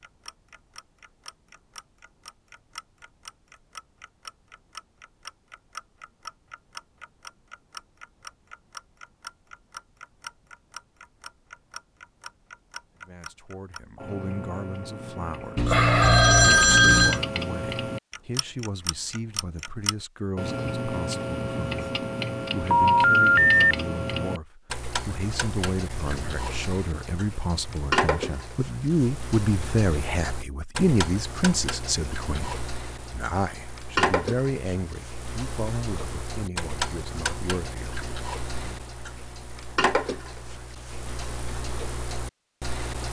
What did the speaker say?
Advanced toward him, holding garlands of flowers. Away. Here she was received by the prettiest girls it was possible to find, who had been carried with her by a dwarf, who hastened to wait upon her and showed her every possible attention. "But you would be very happy with any of these princes," said the queen. "And I should be very angry if you fall in love with anyone who is not worthy of you."